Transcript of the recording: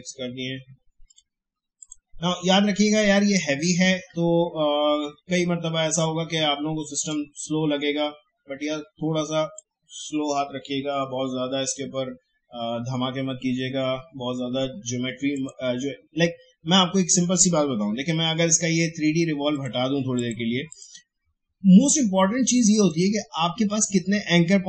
Fix कर दिए। याद रखिएगा यार ये हैवी है तो कई मरतबा ऐसा होगा कि आप लोगों को सिस्टम स्लो लगेगा, बट यार थोड़ा सा स्लो हाथ रखिएगा, बहुत ज्यादा इसके ऊपर धमाके मत कीजिएगा, बहुत ज्यादा ज्योमेट्री जो लाइक मैं आपको एक सिंपल सी बात बताऊं, देखिए मैं अगर इसका ये 3D रिवॉल्व हटा दूं थोड़ी देर के लिए, मोस्ट इंपॉर्टेंट चीज ये होती है कि आपके पास कितने एंकर